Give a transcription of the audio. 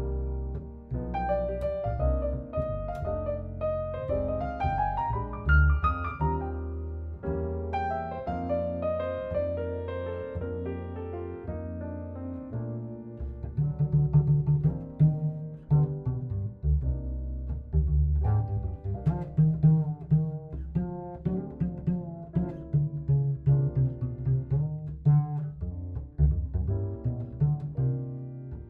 (no speech)